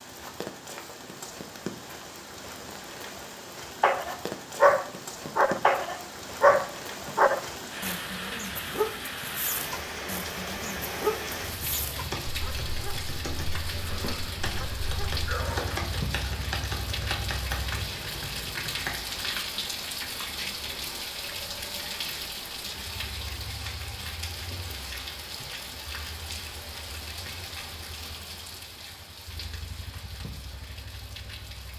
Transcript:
(no speech)